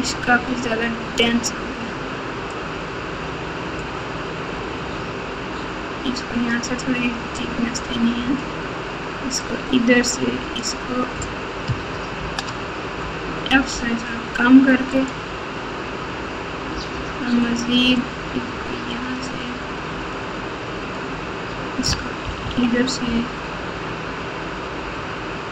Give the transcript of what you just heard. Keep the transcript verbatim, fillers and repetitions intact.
काफी ज़्यादा डेंस हो गया। इसको यहाँ से थोड़ी थिकनेस देनी है, इसको इधर से इसको एफ से कम करके और मज़ीद इसको यहाँ से इसको इधर से